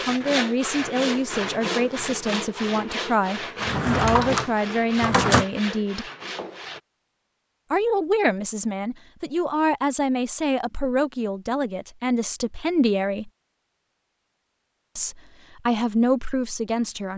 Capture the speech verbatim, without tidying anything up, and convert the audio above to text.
Hunger and recent ill usage are great assistants if you want to cry, and Oliver cried very naturally indeed. "Are you aware, Missus Mann, that you are, as I may say, a parochial delegate and a stipendiary?" "I have no proofs against her